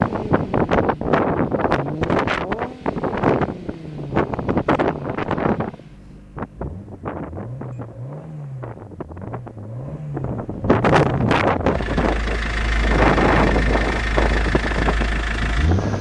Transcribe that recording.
(no speech)